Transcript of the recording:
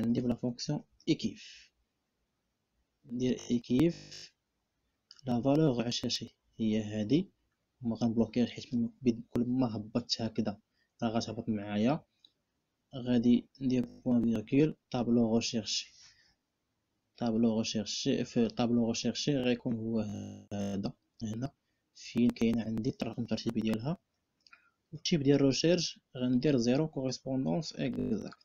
ندير لا فونكسيون إكيف، ندير إكيف لا فالور عشاشي هي هادي، وما غنبلوكيهاش حيت كل ما هبطت هكذا راه غتهبط معايا. غادي ندير بوان فيرغول طابلو غوشيرشي، طابلو غوشيرشي في طابلو غوشيرشي غيكون هو هذا هنا فين كاينه عندي الرقم الترتيبي ديالها، والتيب ديال الريشيرش غندير 0 كوريسبوندونس اكزاكت.